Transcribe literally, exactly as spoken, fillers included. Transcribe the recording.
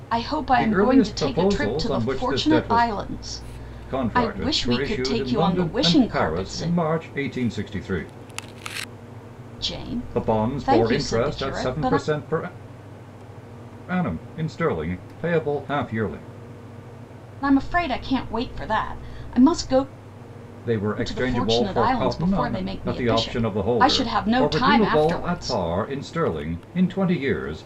I hope I am going to take a trip to the Fortunate Islands. I wish we could take you on the wishing carpets in March eighteen sixty-three. Jane, the bonds bore interest at seven percent per annum in sterling, payable half yearly. I'm afraid I can't wait for that. I must go. They were exchangeable for Islands before they make me at the option of the holder, I should have no time afterwards. At par in sterling in twenty years